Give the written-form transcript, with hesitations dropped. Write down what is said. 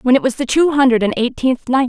when it was the 218th night.